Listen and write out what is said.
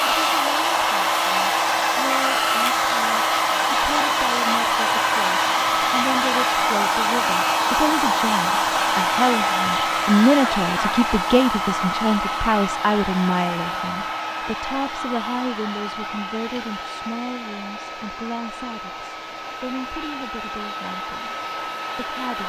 If there was a giant, a hellhound, a minotaur to keep the gate of this enchanted palace, I would annihilate him. The tops of the high windows were converted into small rooms and glass attics, forming pretty habitable ramparts. The cabin